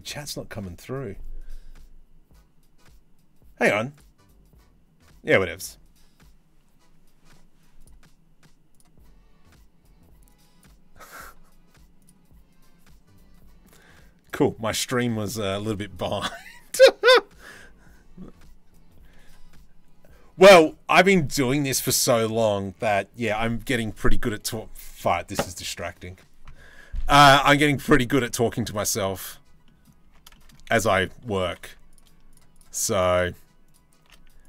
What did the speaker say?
Chat's not coming through. Hang on. Yeah, whatevs. Cool. My stream was a little bit behind. Well, I've been doing this for so long that, yeah, I'm getting pretty good at Fuck, this is distracting. I'm getting pretty good at talking to myself as I work. So,